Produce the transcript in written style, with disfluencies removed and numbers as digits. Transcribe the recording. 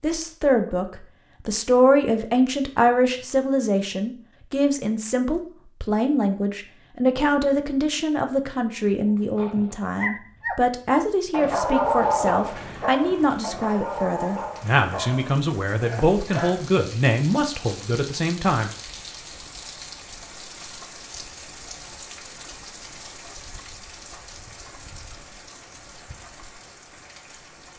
This third book, The Story of Ancient Irish Civilization, gives in simple, plain language an account of the condition of the country in the olden time. But as it is here to speak for itself, I need not describe it further. Now he soon becomes aware that both can hold good, nay, must hold good at the same time.